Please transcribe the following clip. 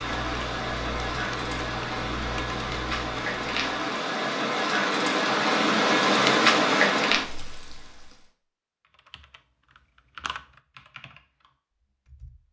(no speech)